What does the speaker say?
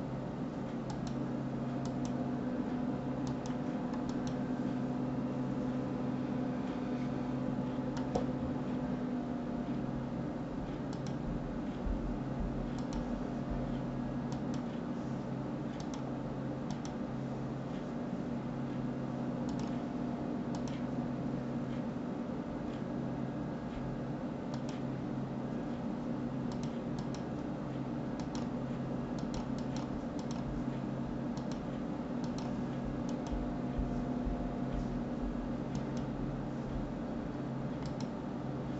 (no speech)